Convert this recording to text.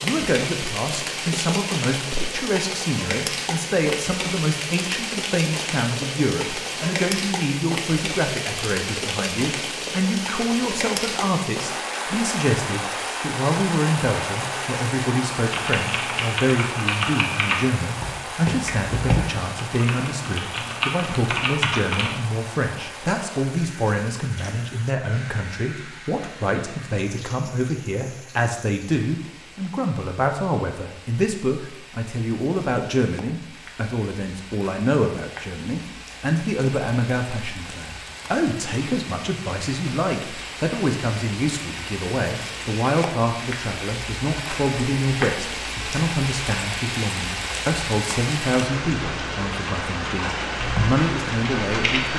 You are going to task in some of the most picturesque scenery and stay at some of the most ancient and famous towns of Europe, and are going to leave your photographic apparatus behind you, and you call yourself an artist. We suggested that while we were in Belgium, where everybody spoke French, while very few indeed knew German, I should stand a better chance of being understood if I talked less German and more French. That's all these foreigners can manage in their own country. What right have they to come over here, as they do, and grumble about our weather? In this book, I tell you all about Germany, at all events all I know about Germany, and the Oberammergau Passion Fair. Oh, take as much advice as you like. That always comes in useful to give away. The wild heart of the traveller does not throb within your breast. You cannot understand his longing. Us hold 7,000 people, answered my friend B. Money is turned away at each